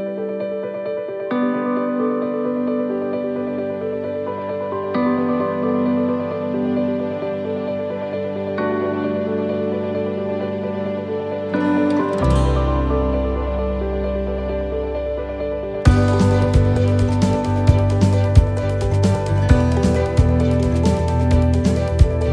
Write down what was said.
(no speech)